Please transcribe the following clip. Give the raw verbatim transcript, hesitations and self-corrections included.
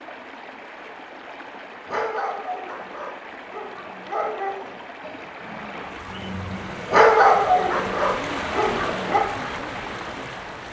(no speech)